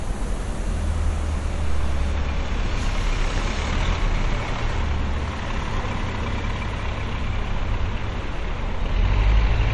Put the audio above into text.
(no speech)